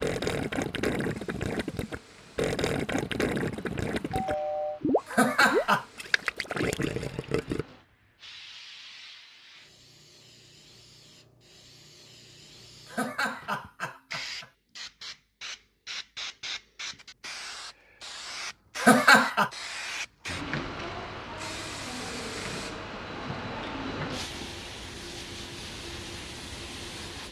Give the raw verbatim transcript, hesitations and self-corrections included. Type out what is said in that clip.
(no speech)